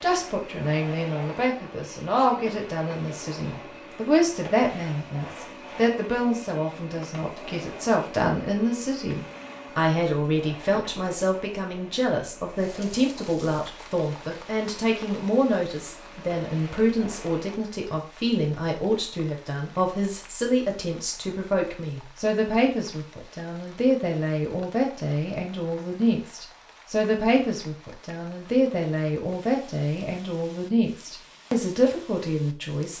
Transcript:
Just put your name then on the back of this, and I'll get it done in the city." The worst of that matter is, that the bill so often does not get itself done in the city. I had already felt myself becoming jealous of the contemptible lout Thorncliff, and taking more notice than in prudence or dignity of feeling I ought to have done, of his silly attempts to provoke me. So the papers were put down, and there they lay all that day and all the next. There's a difficulty in the choice.